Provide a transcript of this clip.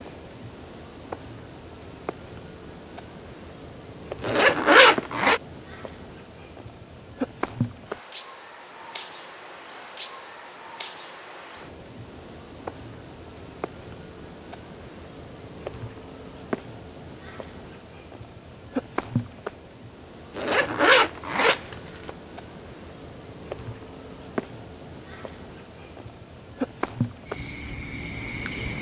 (no speech)